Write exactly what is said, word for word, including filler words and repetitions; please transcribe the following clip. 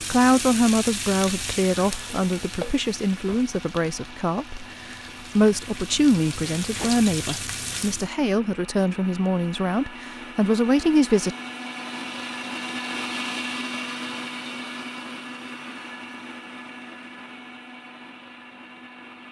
Clouds on her mother's brow had cleared off under the propitious influence of a brace of carp, most opportunely presented by a neighbour. Mister Hale had returned from his morning's round, and was awaiting his visit.